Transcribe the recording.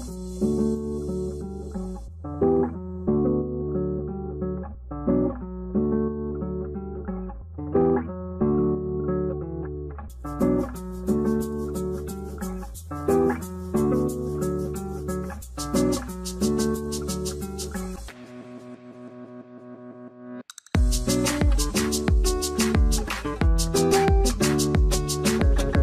(no speech)